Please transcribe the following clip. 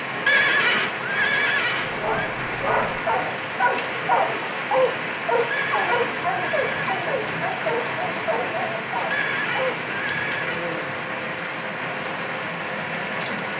(no speech)